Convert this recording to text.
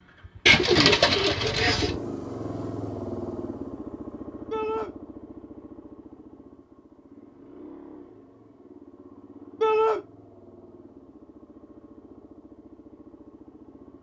(no speech)